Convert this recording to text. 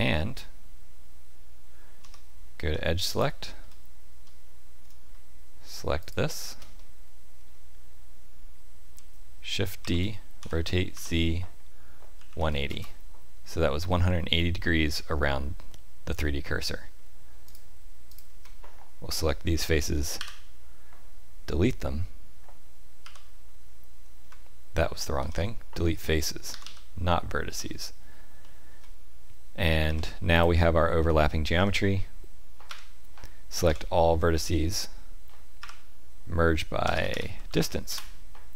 and go to edge select, select this, Shift D, rotate Z 180. So that was 180 degrees around the 3D cursor. We'll select these faces, delete them. That was the wrong thing. Delete faces, not vertices. And now we have our overlapping geometry. Select all vertices, merge by distance.